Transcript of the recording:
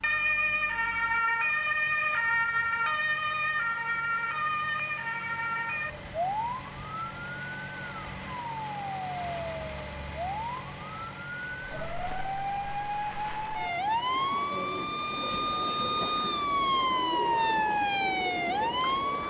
(no speech)